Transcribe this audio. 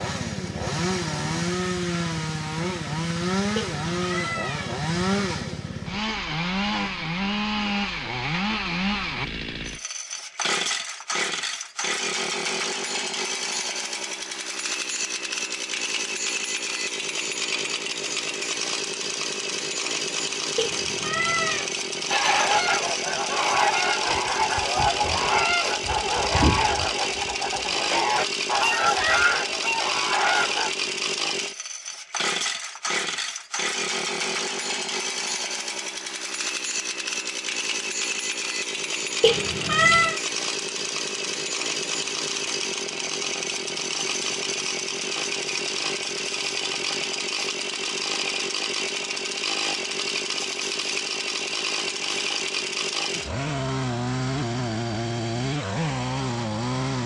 (no speech)